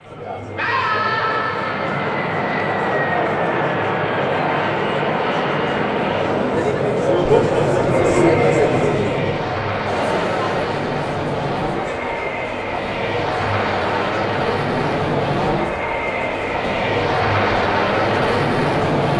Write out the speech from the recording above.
(no speech)